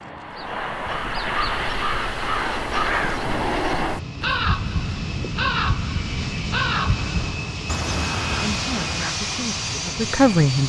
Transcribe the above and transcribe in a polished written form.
Recovering himself.